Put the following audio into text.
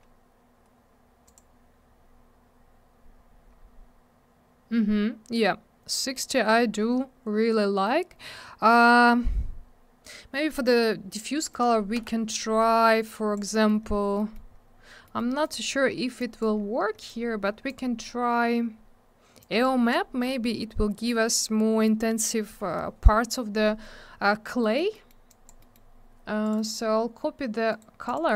Yeah, 60 I do really like. Maybe for the diffuse color we can try, for example, I'm not sure if it will work here, but we can try AO map. Maybe it will give us more intensive parts of the clay. So I'll copy the color